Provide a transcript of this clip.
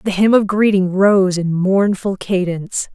The hymn of greeting rose in mournful cadence.